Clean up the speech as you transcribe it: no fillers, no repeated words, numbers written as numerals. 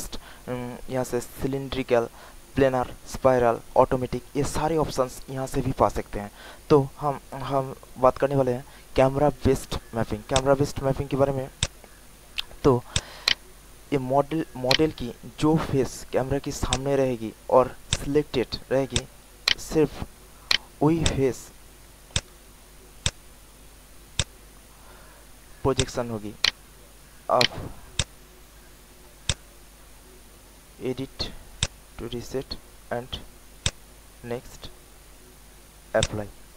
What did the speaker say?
यहाँ से cylindrical, planar, spiral, automatic, ये सारे ऑप्शंस यहाँ से भी पा सकते हैं। तो हम बात करने वाले हैं camera based mapping. Camera based mapping के बारे में, तो ये मॉडल की जो फेस कैमरा के सामने रहेगी और सिलेक्टेड रहेगी, सिर्फ वही फेस प्रोजेक्शन होगी। अब edit to reset and next apply.